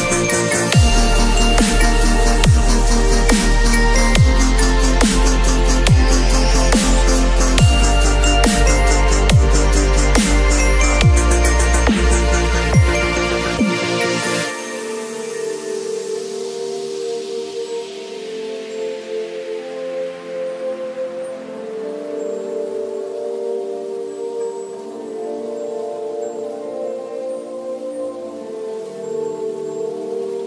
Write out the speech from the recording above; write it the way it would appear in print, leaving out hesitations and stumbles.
(no speech)